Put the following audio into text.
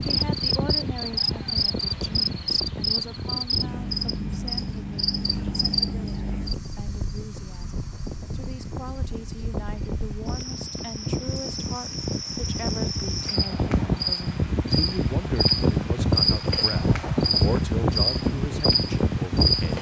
He had the ordinary temperament of genius, and was a compound of sanguine sensibility and enthusiasm. To these qualities he united the warmest and truest heart which ever beat in a human bosom. Till you wondered when it was got out of breath, or till John threw his handkerchief over the edge.